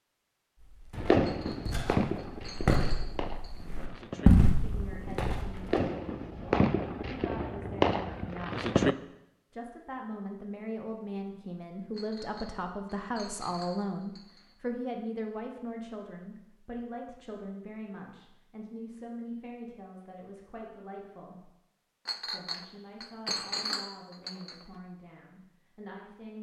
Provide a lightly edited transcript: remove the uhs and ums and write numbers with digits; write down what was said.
Just at that moment, the merry old man came in, who lived up atop of the house all alone, for he had neither wife nor children, but he liked children very much, and knew so many fairy tales that it was quite delightful. So much, and I saw it all the while the rain was pouring down, and I standing